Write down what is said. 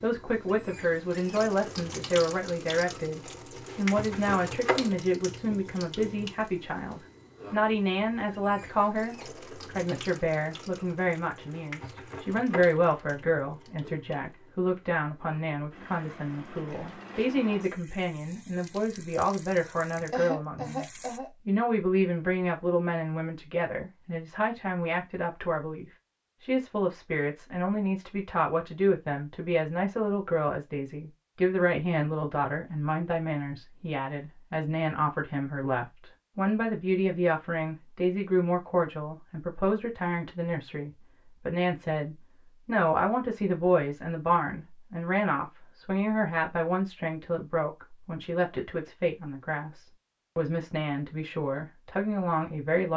Those quick wits of hers would enjoy lessons if they were rightly directed, and what is now a tricksy midget would soon become a busy, happy child. "Naughty Nan, as the lads call her?" cried Mr. Bear, looking very much amused. "She runs very well for a girl," answered Jack, who looked down upon Nan with condescending approval. "Daisy needs a companion, and the boys would be all the better for another girl among them. You know we believe in bringing up little men and women together, and it is high time we acted up to our belief. She is full of spirits, and only needs to be taught what to do with them to be as nice a little girl as Daisy. Give the right hand, little daughter, and mind thy manners," he added, as Nan offered him her left. Won by the beauty of the offering, Daisy grew more cordial, and proposed retiring to the nursery, but Nan said, "No, I want to see the boys and the barn," and ran off, swinging her hat by one string till it broke, when she left it to its fate on the grass. Was Miss Nan, to be sure, tugging along a very